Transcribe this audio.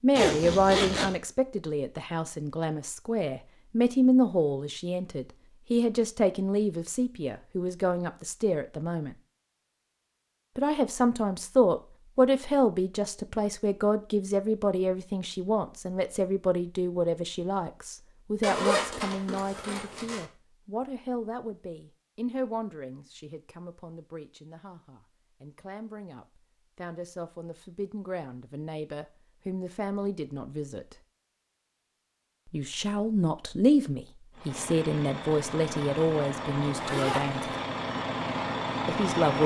Mary, arriving unexpectedly at the house in Glamis Square, met him in the hall as she entered. He had just taken leave of Sepia, who was going up the stair at the moment. "But I have sometimes thought, what if hell be just a place where God gives everybody everything she wants and lets everybody do whatever she likes, without once coming nigh to interfere? What a hell that would be!" In her wanderings she had come upon the breach in the ha-ha, and clambering up, found herself on the forbidden ground of a neighbour whom the family did not visit. "You shall not leave me," he said in that voice Letty had always been used to obeying. Letty's love